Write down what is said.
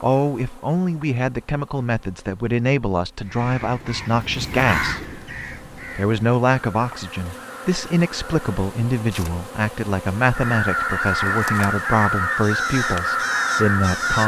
Oh, if only we had the chemical methods that would enable us to drive out this noxious gas. There was no lack of oxygen. This inexplicable individual acted like a mathematics professor working out a problem for his pupils. In that